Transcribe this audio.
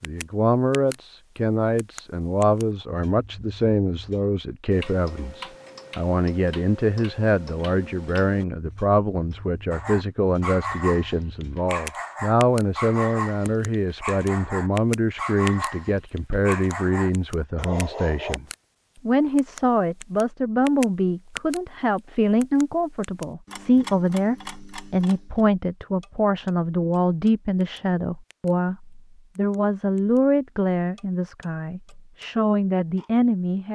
The agglomerates, kenytes, and lavas are much the same as those at Cape Evans. I want to get into his head the larger bearing of the problems which our physical investigations involve. Now, in a similar manner, he is spreading thermometer screens to get comparative readings with the home station. When he saw it, Buster Bumblebee couldn't help feeling uncomfortable. See over there? And he pointed to a portion of the wall deep in the shadow. Well, there was a lurid glare in the sky, showing that the enemy had